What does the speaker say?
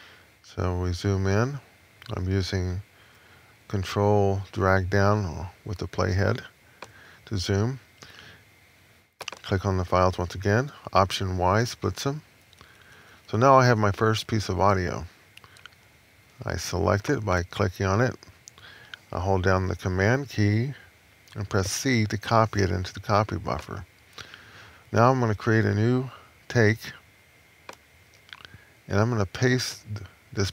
So we zoom in. I'm using Control drag down with the playhead to zoom. Click on the files once again. Option Y splits them. So now I have my first piece of audio. I select it by clicking on it. I hold down the Command key and press C to copy it into the copy buffer. Now I'm going to create a new take, and I'm going to paste this